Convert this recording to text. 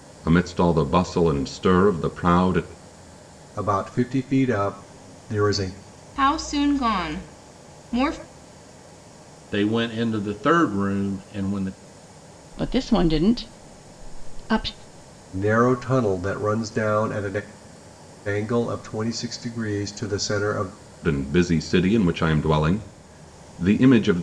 amidst all the bustle and stir of the proud. About 50 feet up, there is a... How soon gone? More... They went into the third room, and when the... But this one didn't. Up... Narrow tunnel that runs down at an angle of 26 degrees to the center of... the busy city in which I am dwelling. The image of